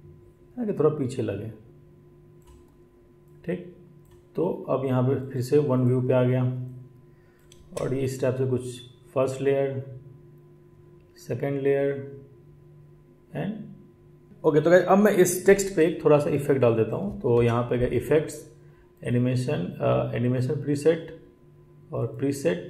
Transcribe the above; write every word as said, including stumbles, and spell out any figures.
कि थोड़ा पीछे लगे। ठीक, तो अब यहाँ पे फिर से वन व्यू पे आ गया और ये इस टाइप से कुछ first layer, second layer and okay. तो गाइस अब मैं इस टेक्स्ट पे थोड़ा सा इफेक्ट डाल देता हूँ। तो यहाँ पे गया इफेक्ट्स, एनिमेशन, एनिमेशन प्रीसेट और प्रीसेट